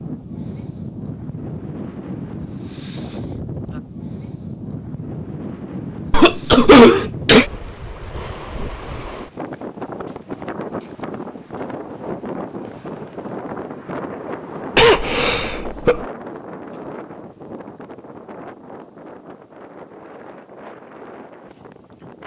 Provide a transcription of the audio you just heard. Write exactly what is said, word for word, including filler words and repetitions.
(no speech)